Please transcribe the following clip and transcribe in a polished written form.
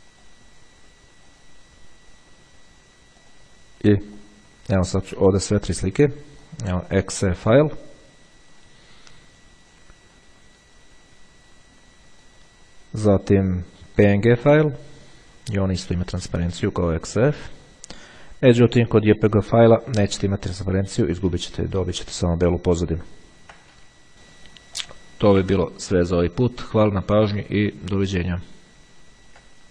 I evo sad ću ovdje sve 3 slike. Evo exe file. Zatim png file. I on isto ima transparenciju kao xf. Međutim, kod jpg fajla nećete imati transparenciju, izgubit ćete, dobit ćete samo belu pozadinu. To bi bilo sve za ovaj put. Hvala na pažnji i doviđenja.